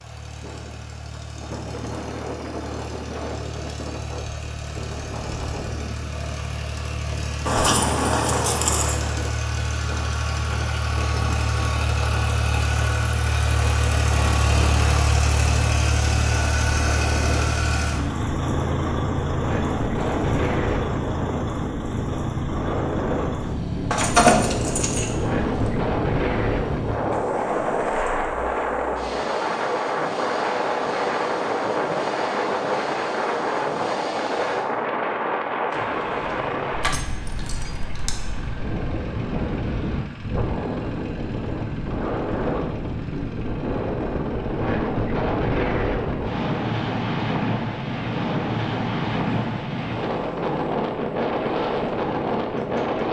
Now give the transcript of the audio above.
(no speech)